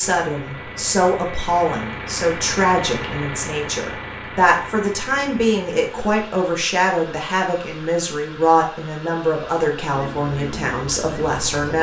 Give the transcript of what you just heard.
sudden, so appalling, so tragic in its nature, that for the time being it quite overshadowed the havoc and misery wrought in a number of other California towns of lesser note.